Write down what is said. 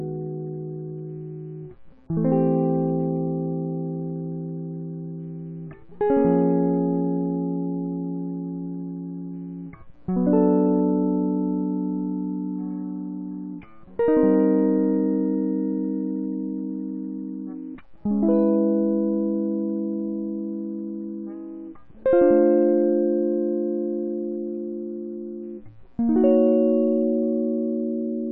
(no speech)